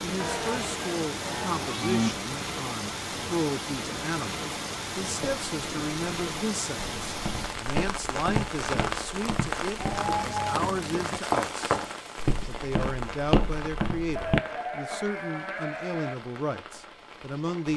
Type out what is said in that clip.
In his first school composition on cruelty to animals, his stepsister remembered this sentence: "An ant's life is as sweet to it as ours is to us." But they are endowed by their Creator with certain unalienable rights. But among these